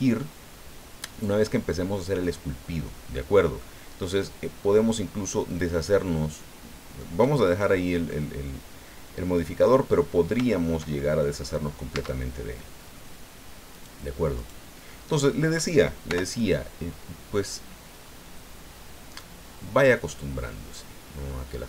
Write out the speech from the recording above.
corregir una vez que empecemos a hacer el esculpido, ¿de acuerdo? Entonces podemos incluso deshacernos, vamos a dejar ahí el modificador, pero podríamos llegar a deshacernos completamente de él, ¿de acuerdo? Entonces le decía, pues vaya acostumbrándose, ¿no?, a que las